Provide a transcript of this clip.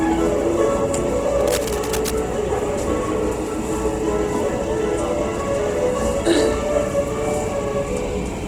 (no speech)